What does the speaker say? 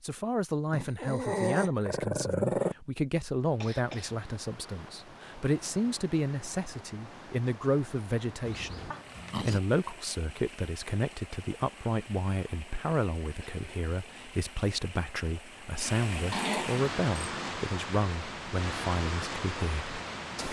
So far as the life and health of the animal is concerned, we could get along without this latter substance, but it seems to be a necessity in the growth of vegetation. In a local circuit that is connected to the upright wire in parallel with the coherer is placed a battery, a sounder or a bell that is rung when the filings cohere.